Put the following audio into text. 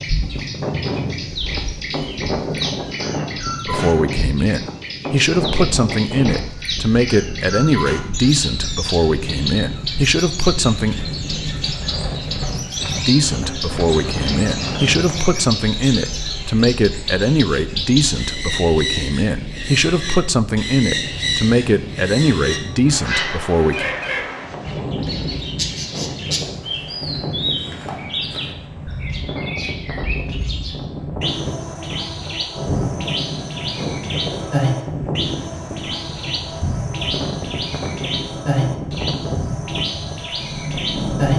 Before we came in, he should have put something in it to make it, at any rate, decent before we came in. He should have put something decent before we came in. He should have put something in it to make it, at any rate, decent before we came in. He should have put something in it to make it, at any rate, decent before we came in.